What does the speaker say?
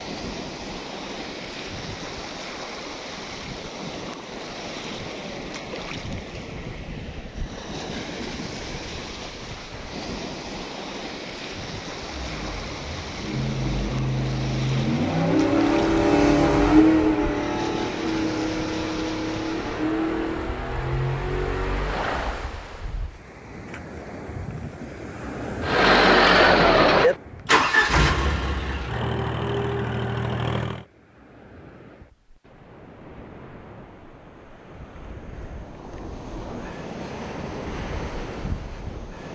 (no speech)